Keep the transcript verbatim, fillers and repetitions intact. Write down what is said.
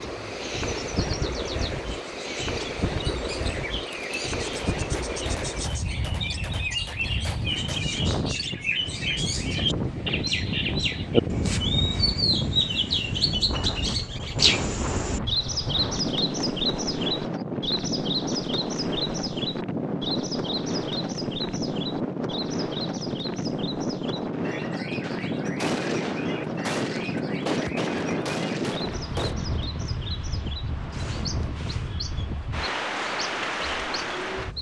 (no speech)